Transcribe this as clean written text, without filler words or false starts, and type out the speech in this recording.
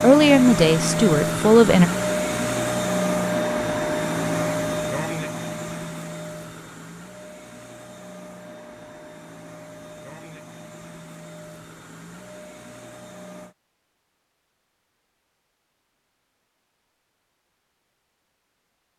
Earlier in the day, Stuart, full of energy,